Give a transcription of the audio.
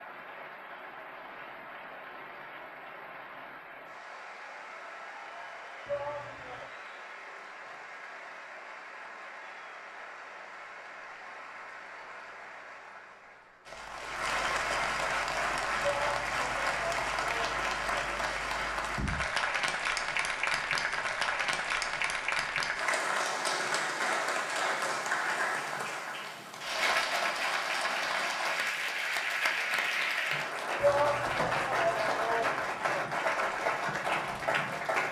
(no speech)